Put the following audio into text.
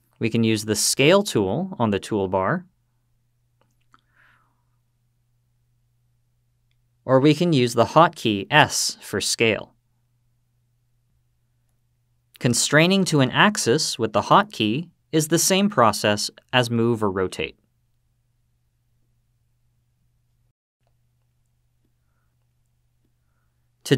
We can use the Scale tool on the toolbar, or we can use the hotkey S for Scale. Constraining to an axis with the hotkey is the same process as move or rotate. To